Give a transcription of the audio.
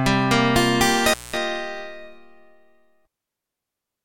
(no speech)